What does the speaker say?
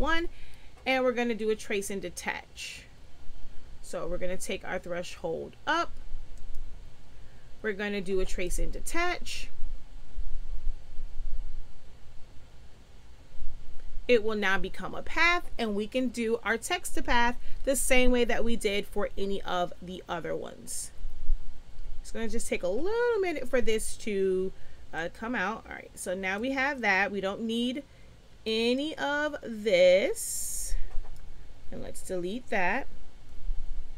1, and we're going to do a trace and detach. So we're going to take our threshold up, we're going to do a trace and detach. It will now become a path, and we can do our text to path the same way that we did for any of the other ones. It's going to just take a little minute for this to come out. All right, so now we have that. We don't need any of this, and let's delete that.